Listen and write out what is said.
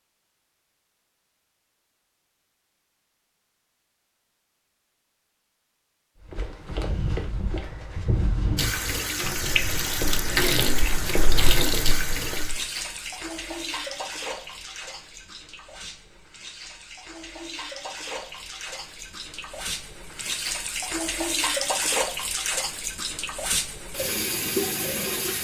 (no speech)